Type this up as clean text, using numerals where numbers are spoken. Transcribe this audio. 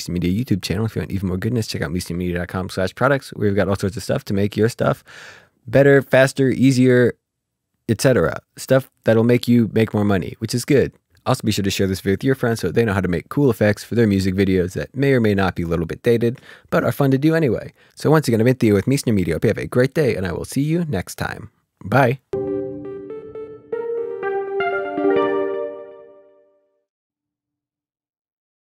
Media YouTube channel. If you want even more goodness, check out MeesterMedia.com/products. We've got all sorts of stuff to make your stuff better, faster, easier, etc. Stuff that'll make you make more money, which is good. Also, be sure to share this video with your friends so they know how to make cool effects for their music videos that may or may not be a little bit dated, but are fun to do anyway. So once again, I've been Theo with Meester Media. Hope you have a great day, and I will see you next time. Bye.